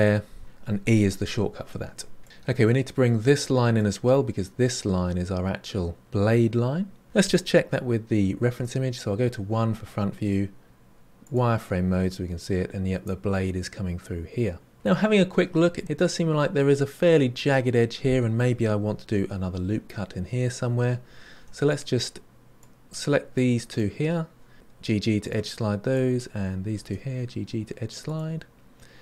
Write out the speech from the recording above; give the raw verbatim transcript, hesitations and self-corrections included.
there, and E is the shortcut for that. Okay, we need to bring this line in as well because this line is our actual blade line. Let's just check that with the reference image. So I'll go to one for front view, wireframe mode so we can see it, and yep, the blade is coming through here. Now having a quick look, it does seem like there is a fairly jagged edge here, and maybe I want to do another loop cut in here somewhere. So let's just select these two here, G G to edge slide those, and these two here, G G to edge slide.